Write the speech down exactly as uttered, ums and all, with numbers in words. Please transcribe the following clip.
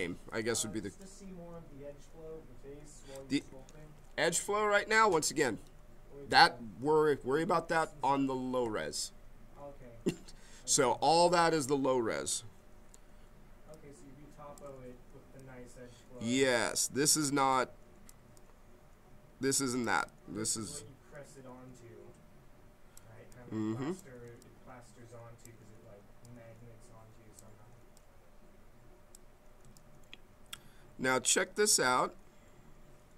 I guess would be the. Uh, see more of the edge flow of the face while the edge flow right now. Once again, that worry worry about that on the low res. Okay. So all that is the low res. Okay, so you do topo it with the nice edge flow. Yes, this is not. This isn't that. This is. What you press it onto, right? Kind of mm-hmm. plaster, it plasters onto because it like magnets onto somehow. Now check this out.